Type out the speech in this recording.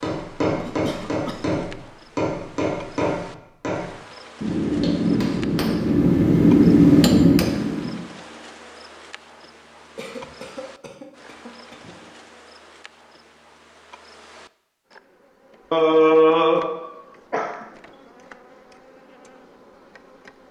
(no speech)